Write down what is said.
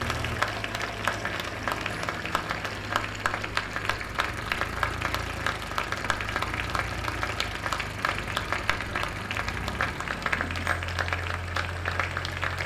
(no speech)